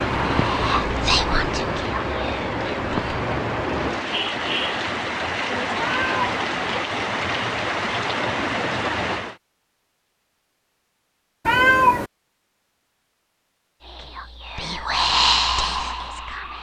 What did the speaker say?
They want to kill you. Beware.